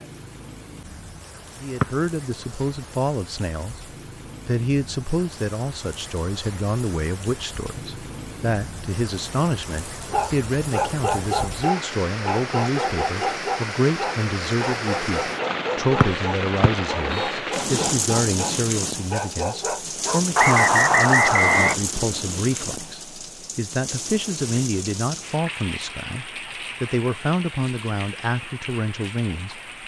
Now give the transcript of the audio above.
He had heard of the supposed fall of snails, that he had supposed that all such stories had gone the way of witch stories, that, to his astonishment, he had read an account of this absurd story in a local newspaper of great and deserved repute. Tropism that arises here, disregarding serial significance, or mechanical, unintelligent, repulsive reflex, is that the fishes of India did not fall from the sky, that they were found upon the ground after torrential rains,